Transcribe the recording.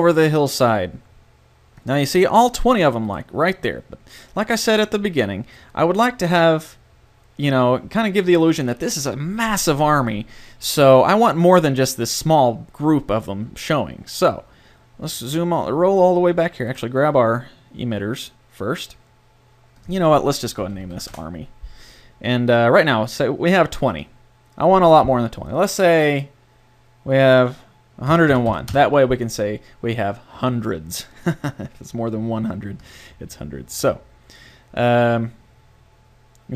over the hillside. Now you see all 20 of them like right there. But like I said at the beginning, I would like to have, you know, kind of give the illusion that this is a massive army. So I want more than just this small group of them showing. So let's zoom all, roll all the way back here. Actually, grab our emitters first. You know what? Let's just go ahead and name this army. And right now, say we have 20. I want a lot more than the 20. Let's say we have 101. That way we can say we have hundreds. If it's more than 100, it's hundreds. So,